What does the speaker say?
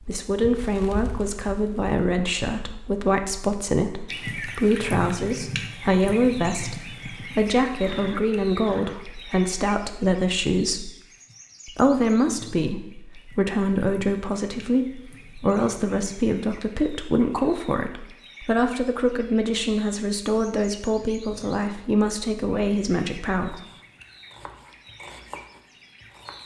This wooden framework was covered by a red shirt with white spots in it, blue trousers, a yellow vest, a jacket of green and gold, and stout leather shoes. "Oh, there must be," returned Ojo positively, "or else the recipe of Dr. Pitt wouldn't call for it. But after the crooked magician has restored those poor people to life, you must take away his magic power."